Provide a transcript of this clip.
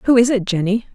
Who is it, Jenny?